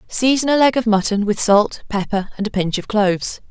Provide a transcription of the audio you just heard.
Season a leg of mutton with salt, pepper and a pinch of cloves.